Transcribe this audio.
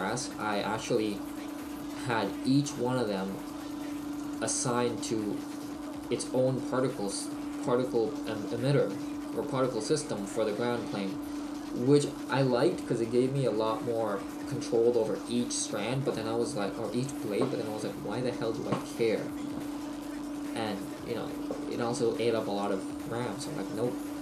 I actually had each one of them assigned to its own particle emitter or particle system for the ground plane, which I liked because it gave me a lot more control over each strand, but then I was like, or each blade, but then I was like, why the hell do I care? And, you know, it also ate up a lot of RAM, so I'm like, nope.